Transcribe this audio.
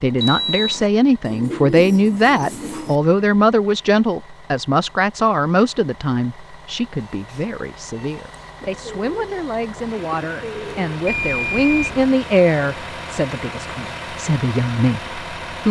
They did not dare say anything, for they knew that, although their mother was gentle, as muskrats are most of the time, she could be very severe. They swim with their legs in the water and with their wings in the air, said the biggest one, said the young man.